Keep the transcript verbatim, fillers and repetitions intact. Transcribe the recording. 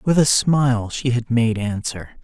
With a smile she had made answer,